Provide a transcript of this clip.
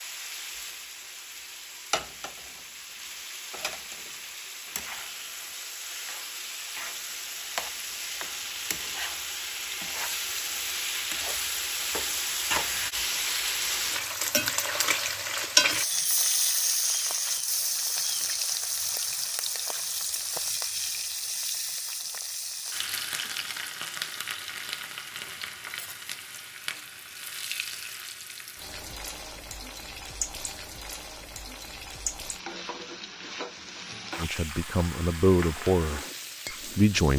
Which had become an abode of horror. We joined